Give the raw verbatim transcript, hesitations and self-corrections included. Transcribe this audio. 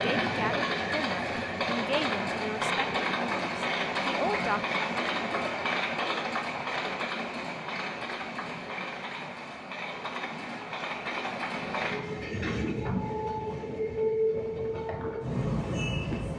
They gathered at dinner and gave them to their respective homes. The old doctor